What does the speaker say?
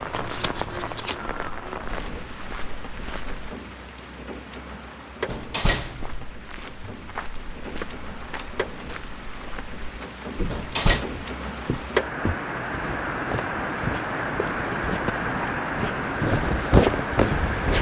(no speech)